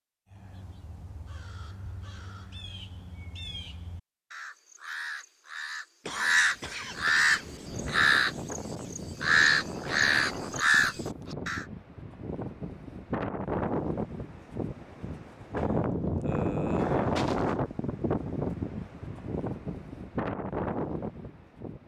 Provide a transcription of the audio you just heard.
(no speech)